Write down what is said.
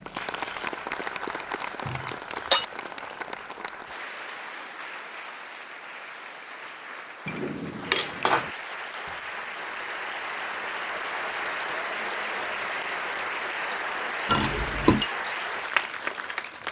(no speech)